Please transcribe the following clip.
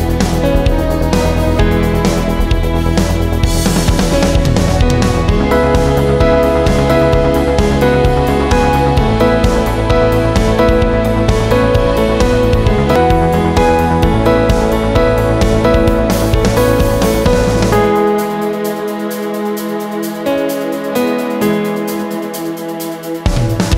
(no speech)